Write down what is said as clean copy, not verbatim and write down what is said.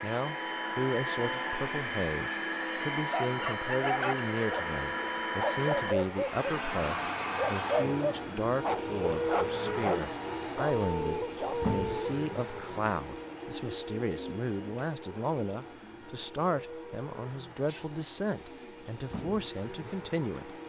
Now, through a sort of purple haze, could be seen comparatively near to them what seemed to be the upper part of a huge dark orb or sphere, islanded in a sea of cloud. This mysterious mood lasted long enough to start him on his dreadful descent, and to force him to continue it.